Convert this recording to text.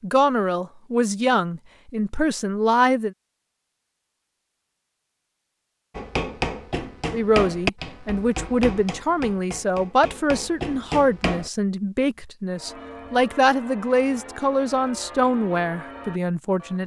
Goneril was young, in person lithe and rosy, and which would have been charmingly so, but for a certain hardness and bakedness, like that of the glazed colors on stoneware, for the unfortunate